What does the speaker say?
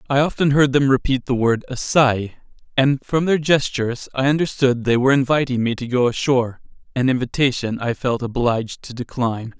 I often heard them repeat the word asai, and from their gestures I understood they were inviting me to go ashore, an invitation I felt obliged to decline.